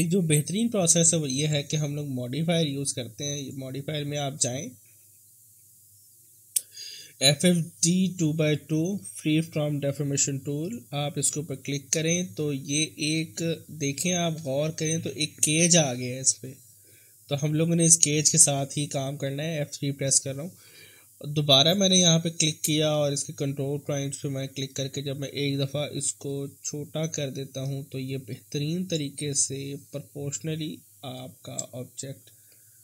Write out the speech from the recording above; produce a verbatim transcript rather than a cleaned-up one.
जो बेहतरीन प्रोसेस है वो ये है कि हम लोग मॉडिफायर यूज़ करते हैं। मॉडिफायर में आप जाएं, F F D two by two free from डेफॉर्मेशन tool, आप इसके ऊपर क्लिक करें तो ये एक देखें, आप गौर करें तो एक केज आ गया है इस पर। तो हम लोगों ने इस केज के साथ ही काम करना है। एफ थ्री प्रेस कर रहा हूँ, दोबारा मैंने यहाँ पे क्लिक किया और इसके कंट्रोल पॉइंट्स पे मैं क्लिक करके जब मैं एक दफ़ा इसको छोटा कर देता हूँ तो ये बेहतरीन तरीके से प्रोपोर्शनली आपका ऑब्जेक्ट